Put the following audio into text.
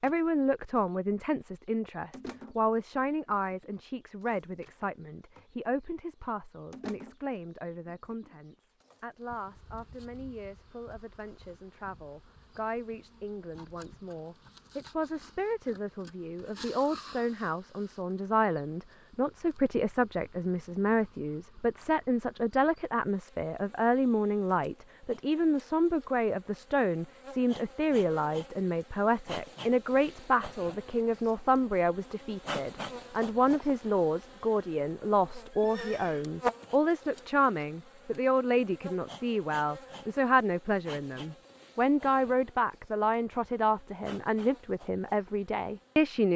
Everyone looked on with intensest interest, while with shining eyes and cheeks red with excitement, he opened his parcels and exclaimed over their contents. At last, after many years full of adventures and travel, Guy reached England once more. It was a spirited little view of the old stone house on Saunders Island, not so pretty a subject as Mrs. Merrithew's, but set in such a delicate atmosphere of early morning light that even the sombre grey of the stone seemed etherealized and made poetic. In a great battle the King of Northumbria was defeated, and one of his lords, Gordian, lost all he owned. All this looked charming, but the old lady could not see well, and so had no pleasure in them. When Guy rode back, the Lion trotted after him and lived with him every day. Here she knew